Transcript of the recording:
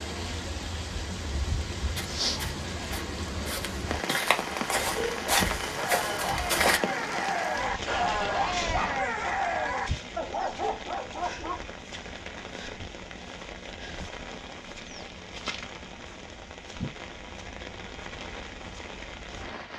(no speech)